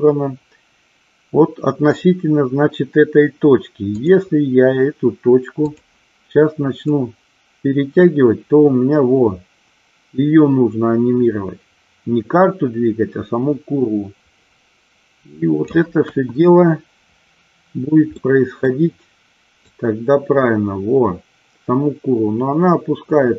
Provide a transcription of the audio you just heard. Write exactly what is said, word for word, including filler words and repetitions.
вот относительно, значит, этой точки. Если я эту точку сейчас начну перетягивать, то у меня вот ее нужно анимировать. Не карту двигать, а саму курву. И вот это все дело будет происходить тогда правильно. Вот, саму курву. Но она опускается.